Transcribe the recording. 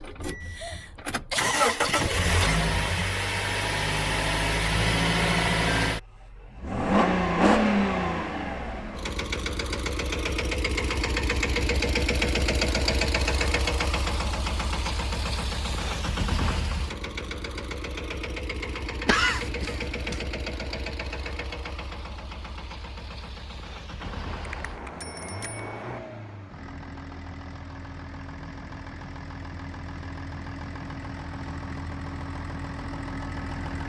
(no speech)